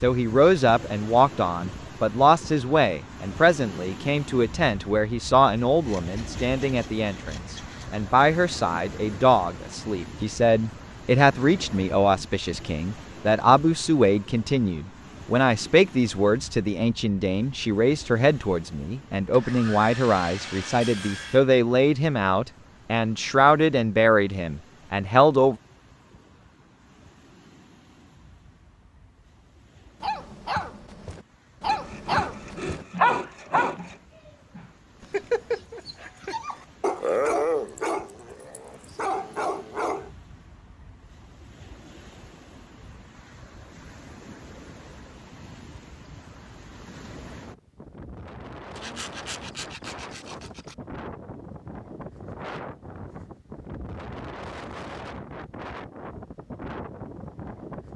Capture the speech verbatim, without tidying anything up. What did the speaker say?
So he rose up and walked on, but lost his way, and presently came to a tent where he saw an old woman standing at the entrance, and by her side a dog asleep. He said, "It hath reached me, O auspicious king, that Abu Suwaid continued. When I spake these words to the ancient dame, she raised her head towards me, and opening wide her eyes, recited these. So they laid him out, and shrouded and buried him, and held over